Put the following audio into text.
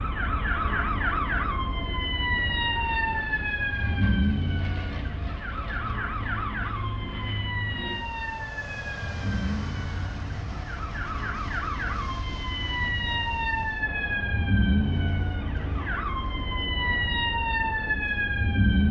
(no speech)